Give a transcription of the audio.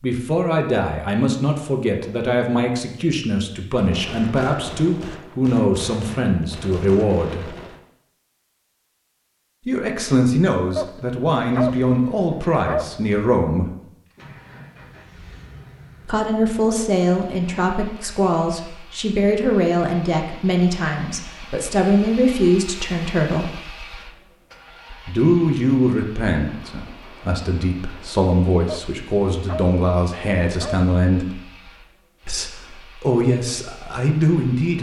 Before I die, I must not forget that I have my executioners to punish, and perhaps too, who knows, some friends to reward. Your Excellency knows that wine is beyond all price near Rome. Caught in her full sail in tropic squalls, she buried her rail and deck many times, but stubbornly refused to turn turtle. Do you repent? Asked a deep, solemn voice which caused Danglars' hair to stand on end. Oh yes, I do indeed,